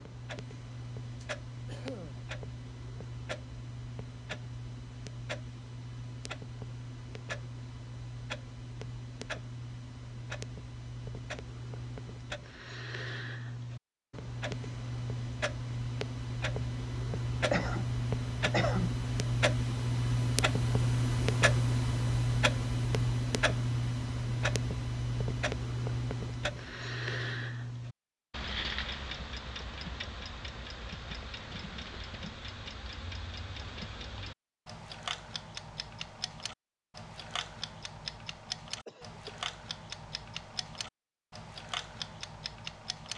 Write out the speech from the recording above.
(no speech)